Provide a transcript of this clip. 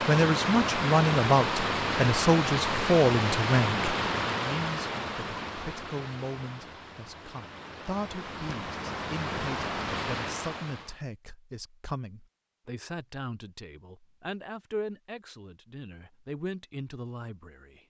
When there is much running about and the soldiers fall into rank, it means that a critical moment has come. Startled beasts indicated that a sudden attack is coming. They sat down to table, and after an excellent dinner, they went into the library.